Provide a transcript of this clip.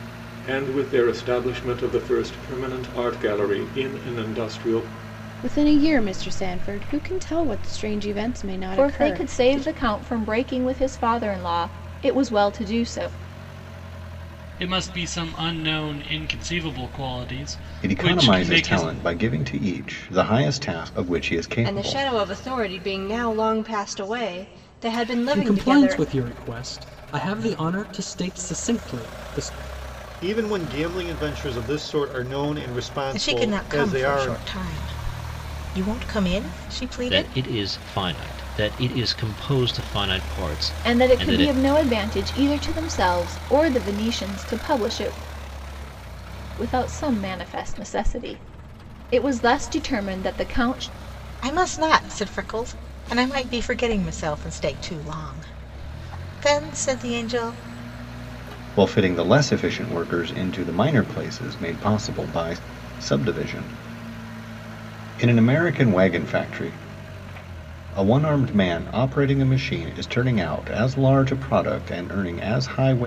and with their establishment of the first permanent art gallery in an industrial... Within a year, Mr. Sandford, who can tell what strange events may not occur? For if they could save the Count from breaking with his father-in-law, it was well to do so. It must be some unknown, inconceivable qualities. It economizes talent by giving to each the highest task of which he is capable. And the shadow of authority being now long passed away, they had been living together... In compliance with your request, I have the honor to state succinctly the... Even when gambling adventures of this sort are known and responsible as they are... She could not come for a short time. You won't come in? She pleaded. That it is finite. That it is composed of finite parts. And that it could be of no advantage either to themselves or the Venetians to publish it without some manifest necessity. It was thus determined that the Count... I must not, said Freckles, and I might be forgetting myself and stay too long. Then, said the angel... While fitting the less efficient workers into the minor places made possible by subdivision. In an American wagon factory, a one-armed man operating a machine is turning out as large a product and earning as high